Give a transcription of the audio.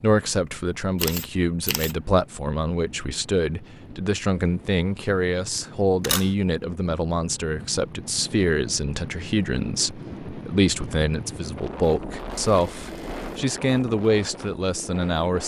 Nor except for the trembling cubes that made the platform on which we stood, did this shrunken thing carry us hold any unit of the metal monster except its spheres and tetrahedrons, at least within its visible bulk itself. She scanned the waste that less than an hour